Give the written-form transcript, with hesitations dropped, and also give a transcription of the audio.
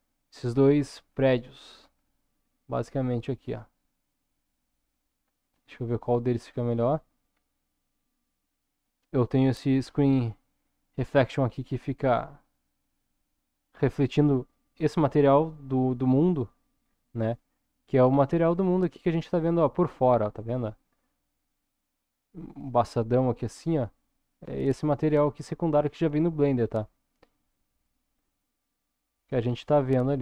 esses dois prédios. Basicamente aqui, ó. Deixa eu ver qual deles fica melhor. Eu tenho esse Screen Reflection aqui que fica refletindo esse material do mundo, né? Que é o material do mundo aqui que a gente tá vendo, ó, por fora, ó, tá vendo? Um baçadão aqui assim, ó. É esse material aqui secundário que já vem no Blender, tá? Que a gente tá vendo ali.